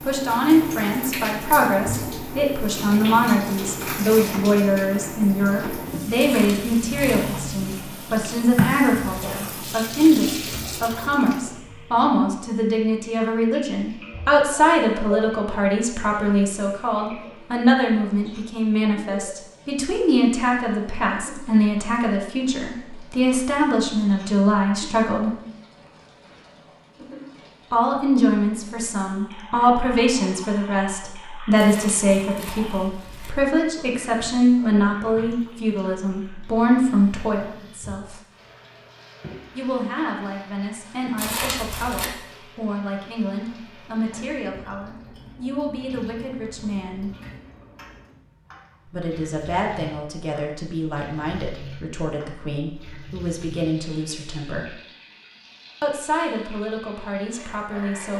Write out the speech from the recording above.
Pushed on in France by progress, it pushed on the monarchies, those loiterers in Europe. They raised material questions, questions of agriculture, of industry, of commerce, almost to the dignity of a religion. Outside of political parties, properly so called, another movement became manifest. Between the attack of the past and the attack of the future, the establishment of July struggled. All enjoyments for some, all privations for the rest, that is to say for the people. Privilege, exception, monopoly, feudalism, born from toil itself. You will have, like Venice, an artificial power, or, like England, a material power. You will be the wicked rich man. But it is a bad thing altogether to be light-minded, retorted the Queen, who was beginning to lose her temper. Outside of political parties, properly so